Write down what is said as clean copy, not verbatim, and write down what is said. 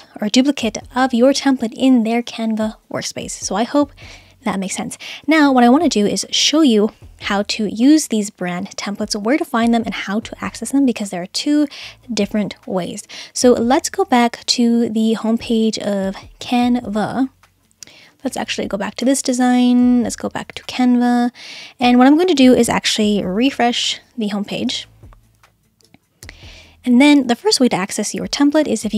or a duplicate of your template in their Canva workspace. So I hope that makes sense. Now, what I want to do is show you how to use these brand templates, where to find them and how to access them, because there are two different ways. So let's go back to the homepage of Canva. Let's actually go back to this design. Let's go back to Canva. And what I'm going to do is actually refresh the homepage. And then the first way to access your template is if